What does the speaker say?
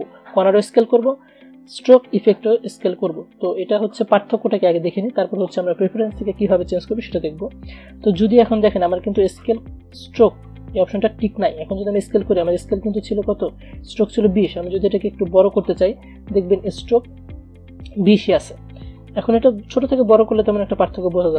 কণারও scale করব, stroke ইফেক্টও scale করব। তো এটা হচ্ছে পার্থক্যটাকে আগে দেখে নিই, তারপর হচ্ছে আমরা প্রেফারেন্স থেকে কীভাবে চেঞ্জ করবো সেটা দেখব। তো যদি এখন দেখেন আমার কিন্তু স্কেল স্ট্রোক এই অপশনটা ঠিক নাই। এখন যদি আমি স্কেল করি, আমার স্কেল কিন্তু ছিল কত, স্ট্রোক ছিল 20। আমি যদি এটাকে একটু বড় করতে চাই দেখবেন স্ট্রোক 20ই আছে। এখন এটা ছোট থেকে বড় করলে তেমন একটা পার্থক্য বোঝা